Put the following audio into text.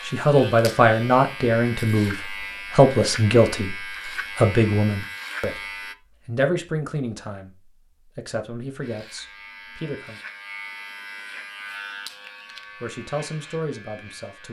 She huddled by the fire, not daring to move, helpless and guilty, a big woman. And every spring cleaning time, except when he forgets, Peter comes, where she tells him stories about himself to